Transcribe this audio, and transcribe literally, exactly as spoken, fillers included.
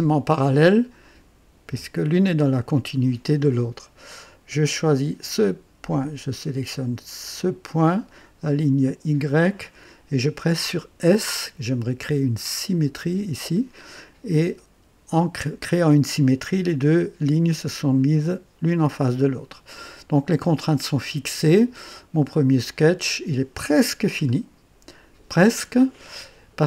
parallèles, puisque l'une est dans la continuité de l'autre. Je choisis ce point, je sélectionne ce point, la ligne Y, et je presse sur S. J'aimerais créer une symétrie ici, et en créant une symétrie, les deux lignes se sont mises l'une en face de l'autre. Donc les contraintes sont fixées. Mon premier sketch, il est presque fini, presque.